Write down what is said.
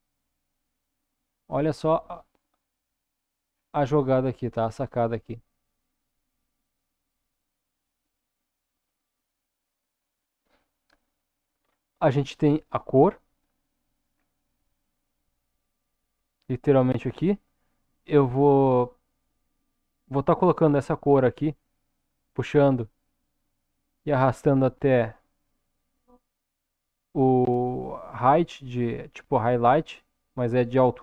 Olha só a jogada aqui, tá? A sacada aqui. A gente tem a cor. Literalmente aqui. Eu vou estar colocando essa cor aqui. Puxando. E arrastando até o height, tipo highlight. Mas é de altura.